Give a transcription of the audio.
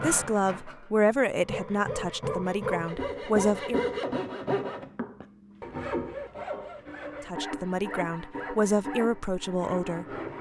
This glove, wherever it had not touched the muddy ground, was of irreproachable odor.